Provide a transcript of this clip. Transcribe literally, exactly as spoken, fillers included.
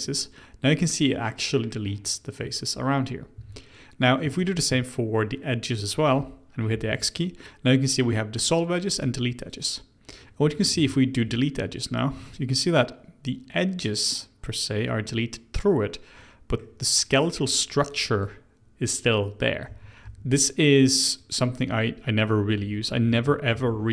Now you can see it actually deletes the faces around here. Now, if we do the same for the edges as well, and we hit the X key, now you can see we have dissolve edges and delete edges. And what you can see if we do delete edges now, you can see that the edges per se are deleted through it, but the skeletal structure is still there. This is something I, I never really use. I never ever